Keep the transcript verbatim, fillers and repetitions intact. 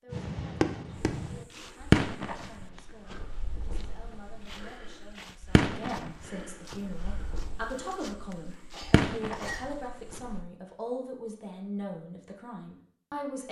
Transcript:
There was no constant pressure in school. Missus L. Mother had never shown himself again since the funeral. At the top of the column appeared a telegraphic summary of all that was then known of the crime. I was